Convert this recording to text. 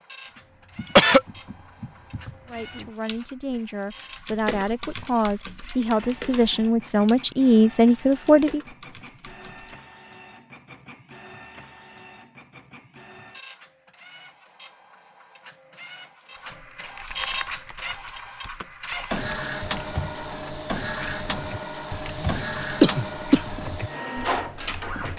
Right to run into danger without adequate cause, he held his position with so much ease that he could afford to be